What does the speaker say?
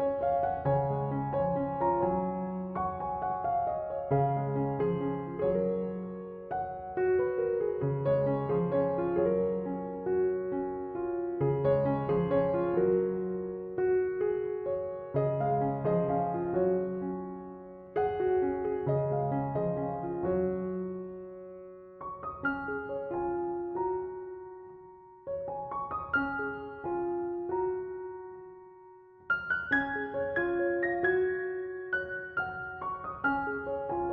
(no speech)